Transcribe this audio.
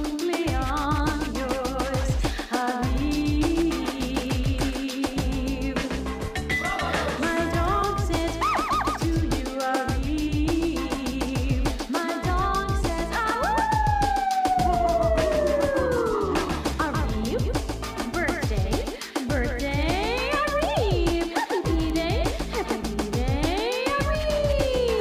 (no speech)